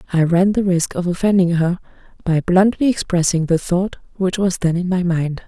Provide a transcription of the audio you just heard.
I ran the risk of offending her by bluntly expressing the thought which was then in my mind.